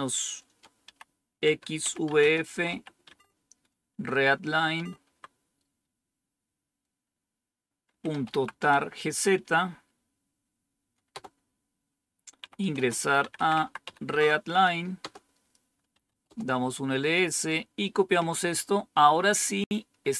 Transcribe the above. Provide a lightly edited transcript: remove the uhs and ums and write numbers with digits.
xvf readline.targz, ingresar a readline, damos un ls y copiamos esto. Ahora sí